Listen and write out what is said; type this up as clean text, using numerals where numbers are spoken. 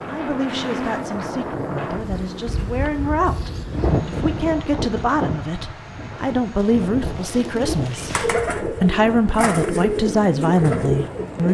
I believe she has got some secret with her that is just wearing her out. If we can't get to the bottom of it, I don't believe Ruth will see Christmas. And Hiram Powlett wiped his eyes violently.